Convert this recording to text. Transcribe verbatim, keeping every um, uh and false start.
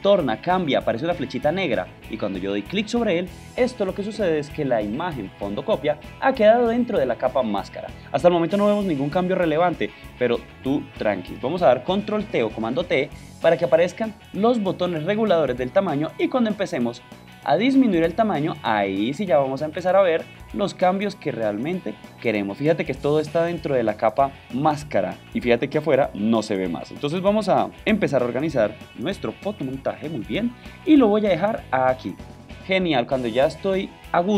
torna, cambia, aparece una flechita negra y cuando yo doy clic sobre él, esto lo que sucede es que la imagen fondo copia ha quedado dentro de la capa máscara. Hasta el momento no vemos ningún cambio relevante, pero tú tranqui. Vamos a dar control T o comando T para que aparezcan los botones reguladores del tamaño y cuando empecemos a disminuir el tamaño, ahí sí ya vamos a empezar a ver los cambios que realmente queremos. Fíjate que todo está dentro de la capa máscara y fíjate que afuera no se ve más. Entonces vamos a empezar a organizar nuestro fotomontaje muy bien y lo voy a dejar aquí. Genial, cuando ya estoy a gusto